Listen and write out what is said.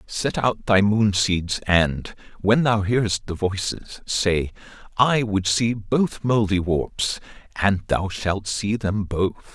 Set out thy moon seeds, and, when thou hearest the voices, say, I would see both Mouldiwarps, and thou shalt see them both.